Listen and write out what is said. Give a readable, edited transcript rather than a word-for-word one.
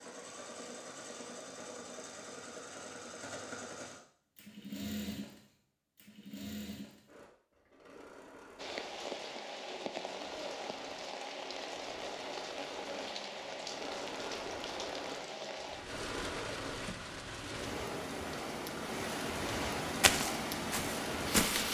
(no speech)